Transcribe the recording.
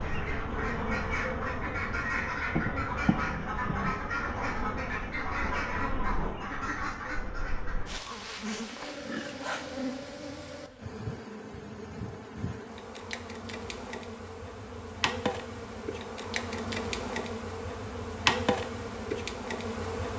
(no speech)